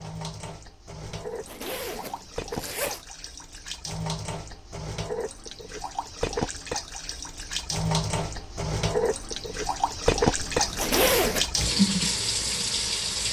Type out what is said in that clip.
(no speech)